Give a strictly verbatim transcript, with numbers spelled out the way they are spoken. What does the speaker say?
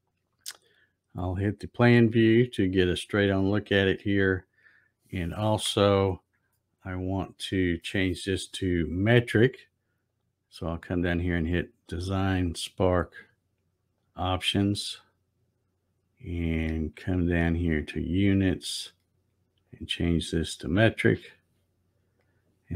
I'll hit the plan view to get a straight on look at it here. And also I want to change this to metric. So I'll come down here and hit Design Spark Options and come down here to Units and change this to metric.